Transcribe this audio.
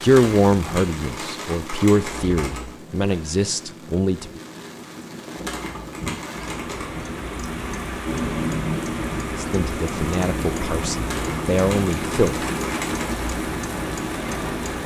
Pure warm-heartedness or pure theory. Men exist only to be. Listen to the fanatical parson. They are only filth.